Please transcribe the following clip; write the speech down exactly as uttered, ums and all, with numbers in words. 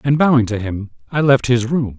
and bowing to him, I left his room.